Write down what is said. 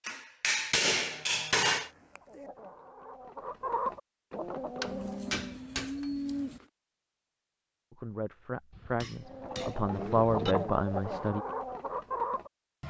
Broken red fragments upon the flower bed by my study.